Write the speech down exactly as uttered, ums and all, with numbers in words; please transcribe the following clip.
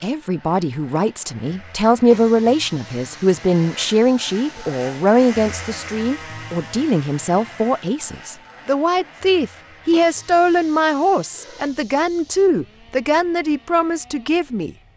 Everybody who writes to me tells me of a relation of his who has been shearing sheep or rowing against the stream or dealing himself four aces. The white thief! He has stolen my horse, and the gun too, the gun that he promised to give me.